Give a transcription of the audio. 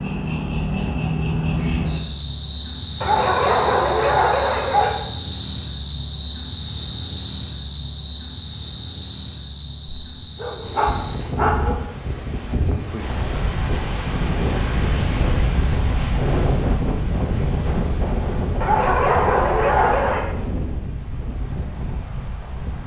(no speech)